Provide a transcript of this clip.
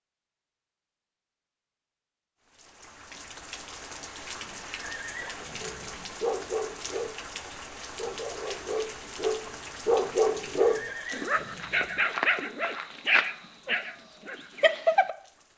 (no speech)